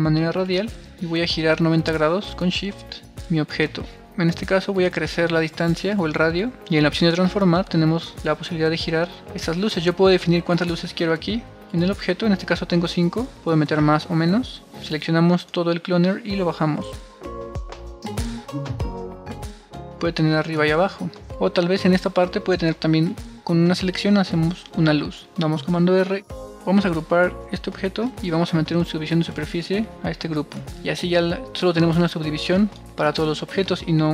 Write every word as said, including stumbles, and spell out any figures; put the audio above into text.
de manera radial y voy a girar noventa grados con Shift mi objeto. En este caso voy a crecer la distancia o el radio, y en la opción de transformar tenemos la posibilidad de girar estas luces. Yo puedo definir cuántas luces quiero aquí en el objeto, en este caso tengo cinco, puedo meter más o menos. Seleccionamos todo el cloner y lo bajamos. Puede tener arriba y abajo, o tal vez en esta parte puede tener también, con una selección hacemos una luz. Damos comando R, vamos a agrupar este objeto y vamos a meter una subdivisión de superficie a este grupo, y así ya solo tenemos una subdivisión para todos los objetos y no